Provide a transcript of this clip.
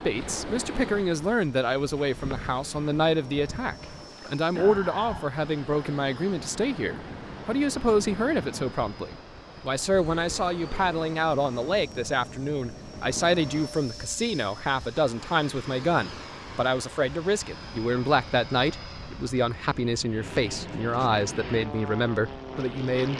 Bates, Mr. Pickering has learned that I was away from the house on the night of the attack, and I'm ordered off for having broken my agreement to stay here. How do you suppose he heard of it so promptly? Why, sir, when I saw you paddling out on the lake this afternoon, I sighted you from the casino 6 times with my gun, but I was afraid to risk it. You were in black that night. It was the unhappiness in your face and your eyes that made me remember that you made